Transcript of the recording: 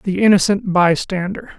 The innocent bystander.